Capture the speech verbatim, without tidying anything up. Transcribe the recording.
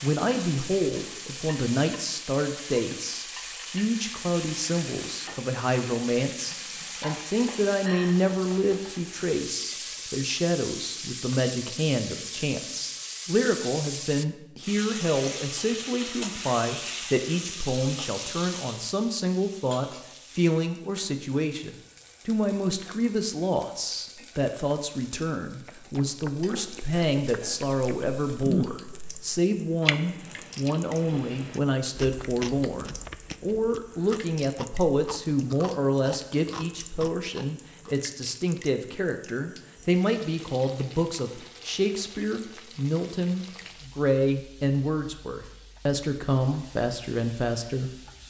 When I behold upon the night's starred face huge cloudy symbols of a high romance, and think that I may never live to trace their shadows with the magic hand of chance, lyrical has been here held essentially to imply that each poem shall turn on some single thought, feeling, or situation. To my most grievous loss, that thought's return was the worst pang that sorrow ever bore, save one, one only, when I stood forlorn, or looking at the poets who more or less give each portion its distinctive character. They might be called the books of Shakespeare, Milton, Gray, and Wordsworth. Faster come, faster and faster.